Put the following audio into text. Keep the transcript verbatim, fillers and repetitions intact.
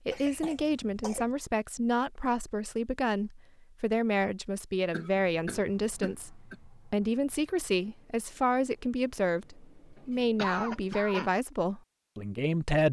It is an engagement in some respects not prosperously begun, for their marriage must be at a very uncertain distance, and even secrecy, as far as it can be observed, may now be very advisable. In game, Ted.